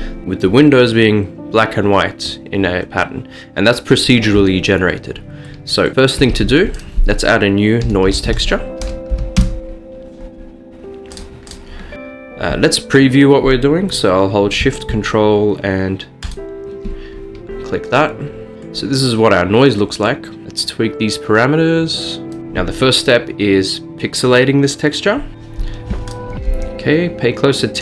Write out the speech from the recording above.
with the windows being black and white in a pattern, and that's procedurally generated. So first thing to do, let's add a new noise texture. Let's preview what we're doing, so I'll hold Shift, Control, and click that. So this is what our noise looks like. Let's tweak these parameters. Now the first step is pixelating this texture. Okay, pay close attention